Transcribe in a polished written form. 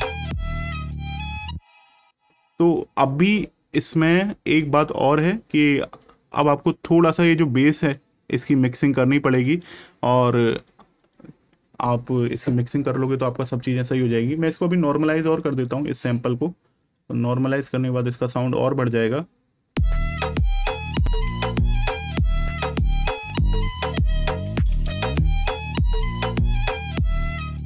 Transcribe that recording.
तो अभी इसमें एक बात और है कि अब आपको थोड़ा सा ये जो बेस है इसकी मिक्सिंग करनी पड़ेगी, और आप इसकी मिक्सिंग कर लोगे तो आपका सब चीज़ें सही हो जाएगी। मैं इसको अभी नॉर्मलाइज और कर देता हूँ इस सैंपल को, तो नॉर्मलाइज करने के बाद इसका साउंड और बढ़ जाएगा।